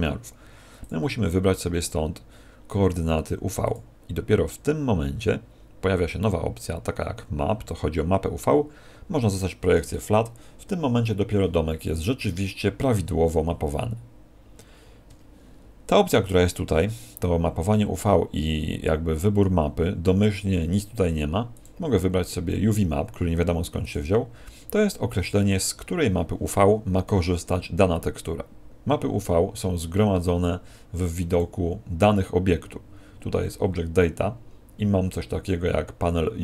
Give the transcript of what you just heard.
wymiarów. My musimy wybrać sobie stąd koordynaty UV i dopiero w tym momencie pojawia się nowa opcja, taka jak Map, to chodzi o mapę UV, można zaznaczyć projekcję Flat, w tym momencie dopiero domek jest rzeczywiście prawidłowo mapowany. Ta opcja, która jest tutaj, to mapowanie UV i jakby wybór mapy, domyślnie nic tutaj nie ma. Mogę wybrać sobie UV Map, który nie wiadomo skąd się wziął. To jest określenie, z której mapy UV ma korzystać dana tekstura. Mapy UV są zgromadzone w widoku danych obiektu. Tutaj jest Object Data i mam coś takiego jak panel